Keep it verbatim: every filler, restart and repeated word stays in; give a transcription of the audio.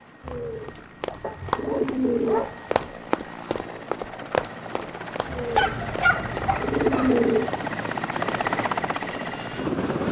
(no speech)